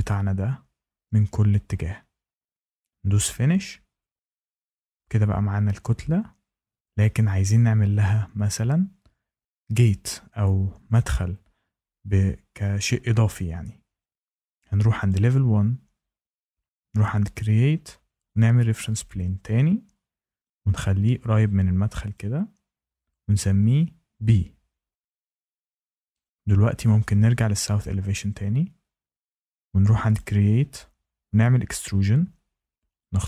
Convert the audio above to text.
بتاعنا ده من كل اتجاه. ندوس فينيش كده بقى معانا الكتلة، لكن عايزين نعمل لها مثلا جيت او مدخل كشيء اضافي. يعني هنروح عند ليفل 1، نروح عند كرييت ونعمل ريفرنس بلين تاني ونخليه قريب من المدخل كده ونسميه بي. دلوقتي ممكن نرجع للساوث elevation تاني ونروح عند كرييت ونعمل اكستروجن،